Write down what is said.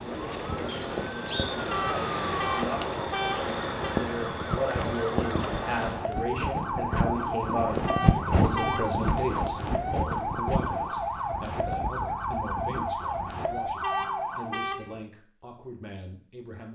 What ideally we have duration and how we came about it. Also President Davis, the White House, after that other and more famous one, Washington, in which the lank, awkward man, Abraham